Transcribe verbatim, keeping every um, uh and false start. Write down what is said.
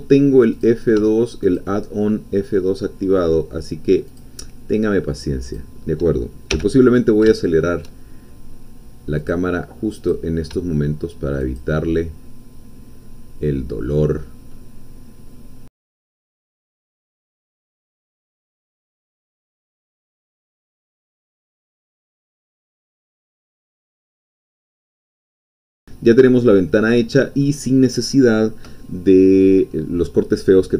tengo el F dos, el add-on F dos activado, así que téngame paciencia, ¿de acuerdo? Que posiblemente voy a acelerar la cámara justo en estos momentos para evitarle el dolor. Ya tenemos la ventana hecha y sin necesidad de los cortes feos que